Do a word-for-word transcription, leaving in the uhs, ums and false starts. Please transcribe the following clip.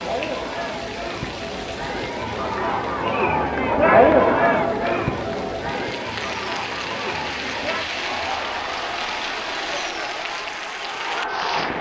(no speech)